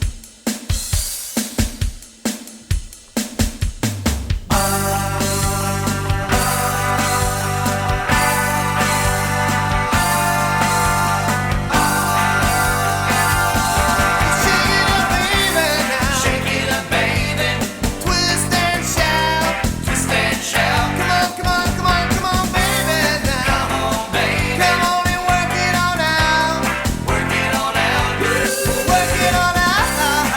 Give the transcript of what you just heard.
(no speech)